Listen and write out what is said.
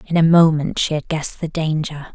In a moment she had guessed the danger.